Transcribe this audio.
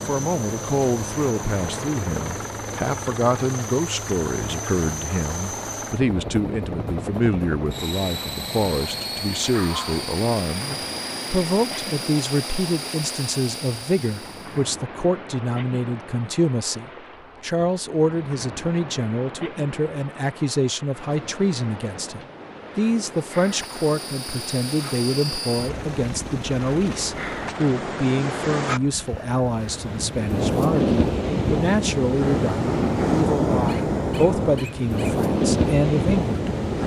For a moment a cold thrill passed through him. Half-forgotten ghost stories occurred to him, but he was too intimately familiar with the life of the forest to be seriously alarmed. Provoked at these repeated instances of vigor, which the court denominated contumacy, Charles ordered his attorney general to enter an accusation of high treason against him. These the French court had pretended they would employ against the Genoese, who, being firm useful allies to the Spanish monarchy, were naturally regarded with evil eye both by the King of France and of England.